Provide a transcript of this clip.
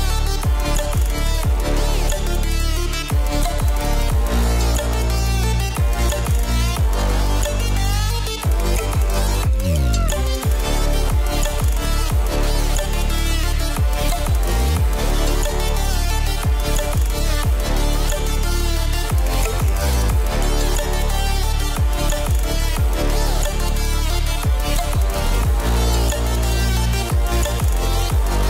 (no speech)